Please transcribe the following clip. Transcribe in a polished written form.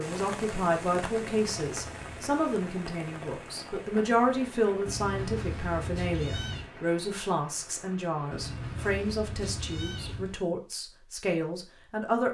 was occupied by 4 cases, some of them containing books, but the majority filled with scientific paraphernalia, rows of flasks and jars, frames of test tubes, retorts, scales, and other